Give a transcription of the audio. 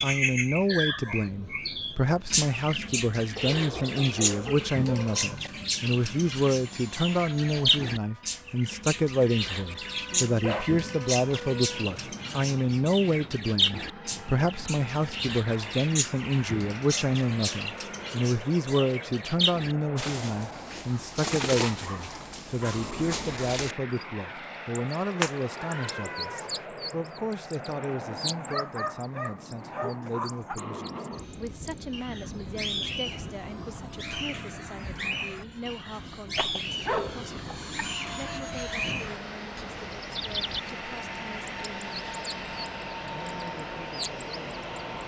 I am in no way to blame. Perhaps my housekeeper has done me some injury of which I know nothing." And with these words he turned on Nina with his knife, and stuck it right into her, so that he pierced the bladder filled with blood. "I am in no way to blame. Perhaps my housekeeper has done me some injury of which I know nothing." And with these words he turned on Nina with his knife, and stuck it right into her, so that he pierced the bladder filled with blood. They were not a little astonished at this, for of course they thought it was the same goat that Simon had sent home laden with provisions. "With such a man as Miserrimus Dexter, and with such a purpose as I have in view, no half confidence is now possible. Let me go back home and investigate further, to pass time as I will not." And then they departed their ways together.